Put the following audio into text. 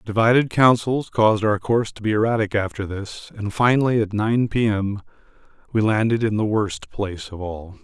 Divided counsels caused our course to be erratic after this, and finally at 9 p.m. we landed in the worst place of all.